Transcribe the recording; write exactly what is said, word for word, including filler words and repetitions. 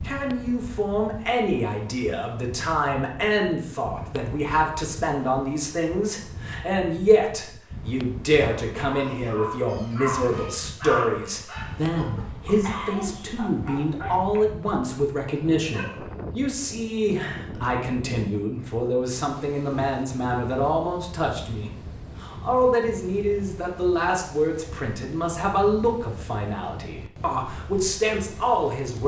Can you form any idea of the time and thought that we have to spend on these things? And yet, you dare to come in here with your miserable stories. Then, his face too beamed all at once with recognition. You see, I continued, for there was something in the man's manner that almost touched me. All that is needed is that the last words printed must have a look of finality, ah, which stamps all his work.